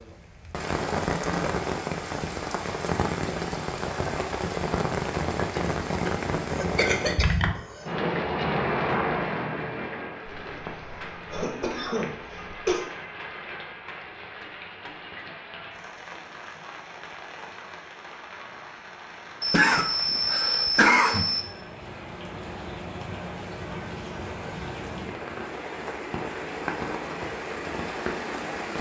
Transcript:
(no speech)